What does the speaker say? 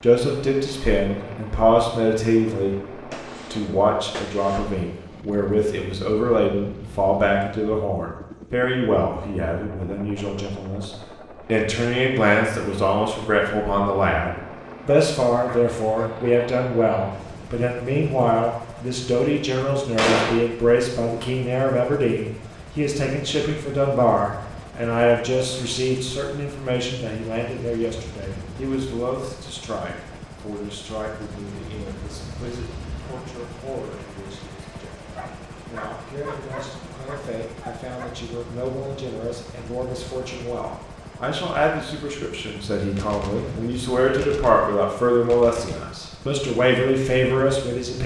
Joseph dipped his pen and paused meditatively to watch a drop of ink, wherewith it was overladen, fall back into the horn. "Very well," he added, with unusual gentleness, and turning a glance that was almost regretful upon the lad. "Thus far, therefore, we have done well, but if meanwhile this doughty general's nerves be embraced by the keen air of Aberdeen, he has taken shipping for Dunbar, and I have just received certain information that he landed there yesterday. He was loath to strike, for to strike would be the end of this exquisite torture of horror to which he was subjected. Now, here at the rest of our fate, I found that you were noble and generous, and bore misfortune well. I shall add the superscription," said he calmly, "when you swear to depart without further molesting us. Mr. Waverley favour us with his